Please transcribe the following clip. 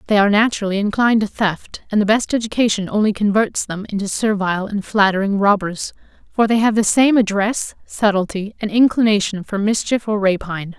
They are naturally inclined to theft, and the best education only converts them into servile and flattering robbers, for they have the same address, subtlety, and inclination for mischief or rapine.